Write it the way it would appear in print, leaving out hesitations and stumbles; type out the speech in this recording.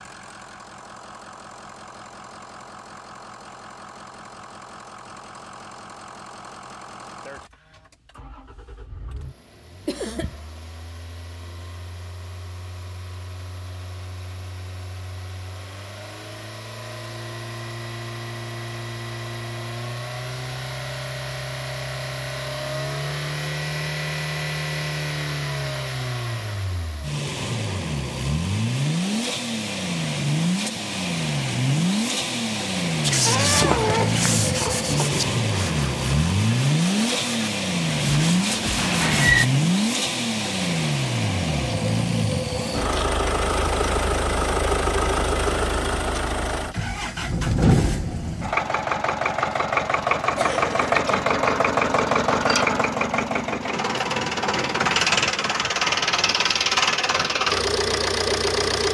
(no speech)